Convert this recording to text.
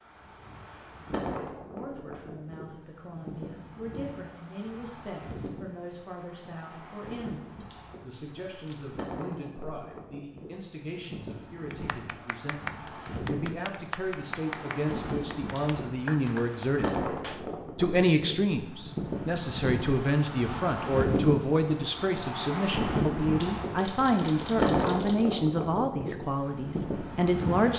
Northward from the mouth of the Columbia, were different in many respects from those farther south or inland. The suggestions of wounded pride, the instigations of irritated resentment, would be apt to carry the states against which the arms of the Union were exerted to any extremes necessary to avenge the affront or to avoid the disgrace of submission. Beauty I find in certain combinations of all these qualities, and is largely